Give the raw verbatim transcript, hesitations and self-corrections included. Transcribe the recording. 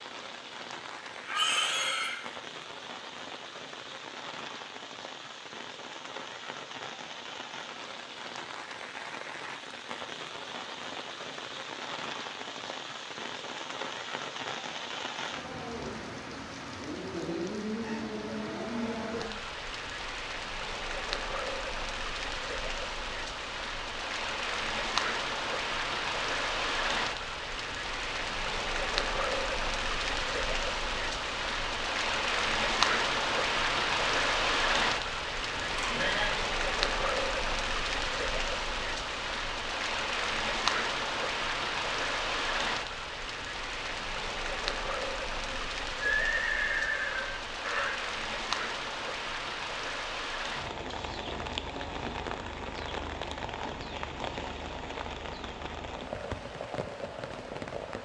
(no speech)